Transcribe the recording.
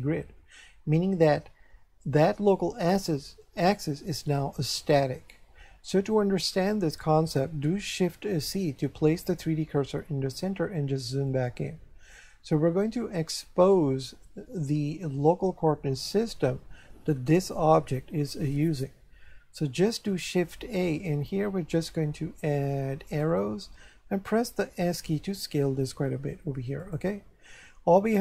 grid, meaning that that local axis is now a static. So to understand this concept, do Shift-C to place the 3D cursor in the center and just zoom back in. So we're going to expose the local coordinate system that this object is using. So just do Shift-A, and here we're just going to add arrows and press the S key to scale this quite a bit over here, okay? All we